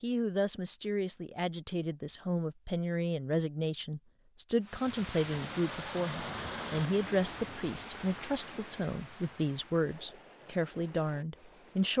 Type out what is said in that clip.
He who thus mysteriously agitated this home of penury and resignation stood contemplating the group before him. Then he addressed the priest in a trustful tone with these words, carefully darned, in short,